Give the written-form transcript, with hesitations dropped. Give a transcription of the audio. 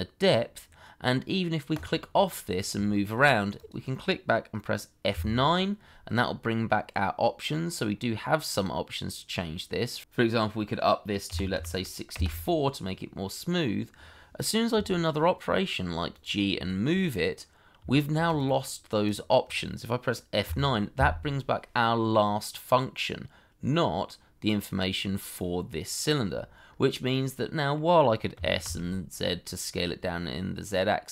a depth, and even if we click off this and move around, we can click back and press F9, and that will bring back our options. So we do have some options to change this. For example, we could up this to, let's say, 64 to make it more smooth. As soon as I do another operation like G and move it, we've now lost those options. If I press F9, that brings back our last function, not the information for this cylinder, which means that now while I could S and Z to scale it down in the Z axis,